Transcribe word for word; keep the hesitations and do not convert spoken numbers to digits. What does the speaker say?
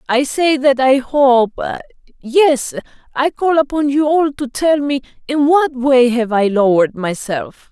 I say that I hope, uh, yes, I call upon you all to tell me in what way have I lowered myself.